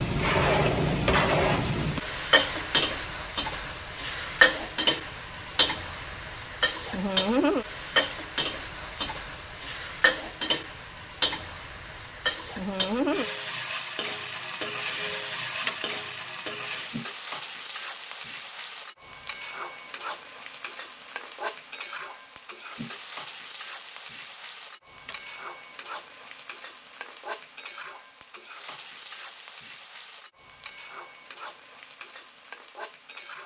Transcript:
(no speech)